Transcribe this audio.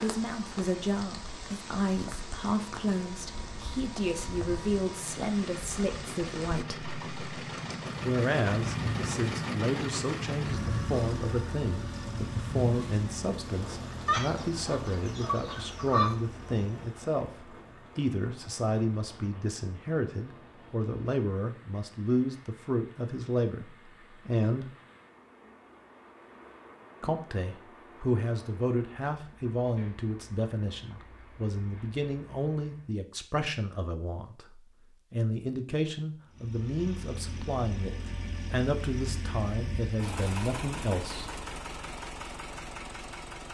His mouth was ajar, his eyes, half closed, hideously revealed slender slits of white. Whereas the 6 later so changes the form of a thing, that the form and substance cannot be separated without destroying the thing itself. Either society must be disinherited, or the laborer must lose the fruit of his labor. And Comte, who has devoted half a volume to its definition, was in the beginning only the expression of a want, and the indication of the means of supplying it, and up to this time it has been nothing else.